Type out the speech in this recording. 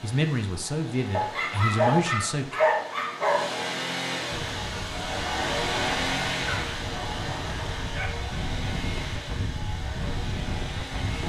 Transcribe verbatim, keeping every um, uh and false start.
His memories were so vivid and his emotions so...